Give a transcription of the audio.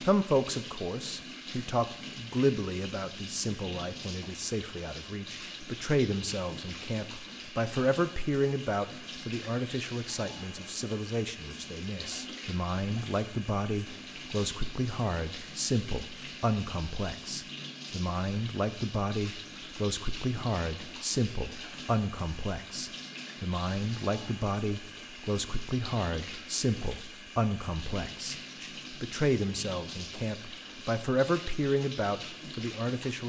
Some folks, of course, who talk glibly about the simple life when it is safely out of reach, betray themselves in camp by forever peering about for the artificial excitements of civilization which they miss. The mind, like the body, grows quickly hard, simple, uncomplex. The mind, like the body, grows quickly hard, simple, uncomplex. The mind, like the body, grows quickly hard, simple, uncomplex. Betray themselves in camp by forever peering about for the artificial